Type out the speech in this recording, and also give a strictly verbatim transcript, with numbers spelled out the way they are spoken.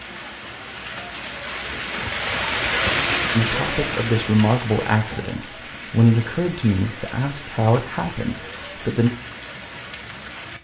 on the topic of this remarkable accident when it occurred to me to ask how it happened that the